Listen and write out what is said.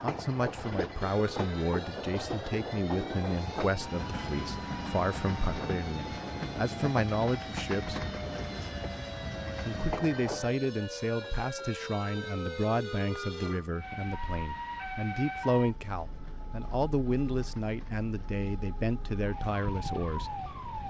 Not so much for my prowess in war did Jason take me with him in quest of the fleece, far from Paklenia, as for my knowledge of ships. And quickly they sighted and sailed past his shrine and the broad banks of the river and the plain, and deep-flowing Calpe, and all the windless night and the day they bent to their tireless oars.